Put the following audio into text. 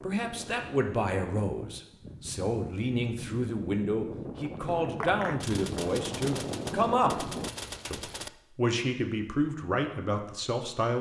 Perhaps that would buy a rose. So, leaning through the window, he called down to the voice to come up. Was she to be proved right about the self-styled